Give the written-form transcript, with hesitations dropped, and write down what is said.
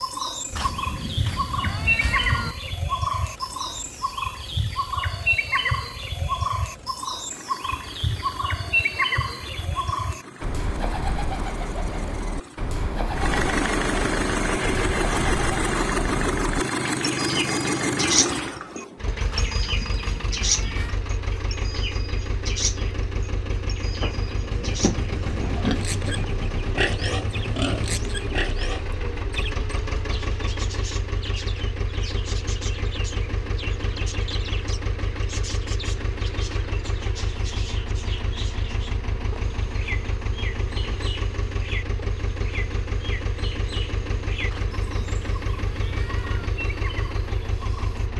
(no speech)